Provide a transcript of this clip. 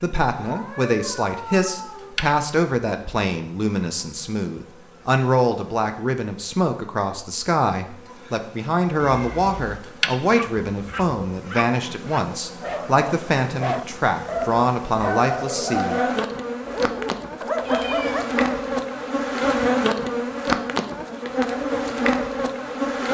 The Patna, with a slight hiss, passed over that plain, luminous and smooth, unrolled a black ribbon of smoke across the sky, left behind her on the water a white ribbon of foam that vanished at once, like the phantom of a trap drawn upon a lifeless sea.